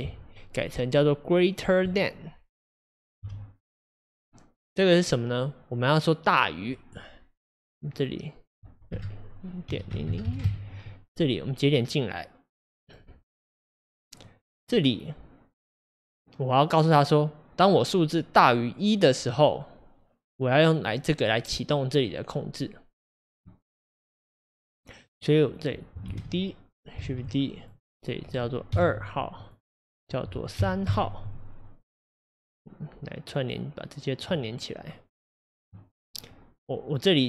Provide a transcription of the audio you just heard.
改成叫做 greater than。这个是什么呢？我们要说大于，这里 0.00， 这里我们节点进来，这里我要告诉他说，当我数字大于1的时候，我要用这个来启动这里的控制。所以我这里 Shift D， 这里叫做2号，叫做3号。来串联，把这些串联起来。我这里